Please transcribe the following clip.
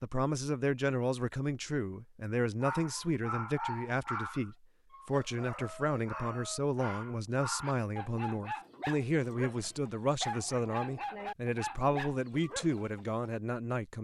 The promises of their generals were coming true, and there is nothing sweeter than victory after defeat. Fortune, after frowning upon her so long, was now smiling upon the north. Only here that we have withstood the rush of the southern army, and it is probable that we too would have gone had not night come.